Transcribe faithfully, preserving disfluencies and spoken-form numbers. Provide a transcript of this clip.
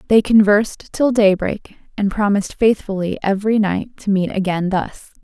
They conversed till daybreak, and promised faithfully every night to meet again thus.